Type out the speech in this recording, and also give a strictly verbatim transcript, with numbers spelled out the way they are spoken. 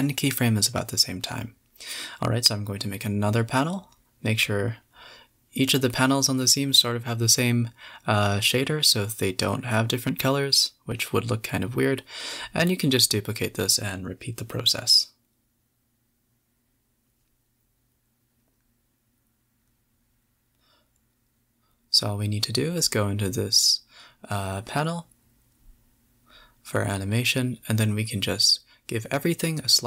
and keyframe is about the same time. Alright, so I'm going to make another panel, make sure each of the panels on the seam sort of have the same uh, shader, so they don't have different colors, which would look kind of weird, and you can just duplicate this and repeat the process. So all we need to do is go into this uh, panel for animation, and then we can just give everything a slight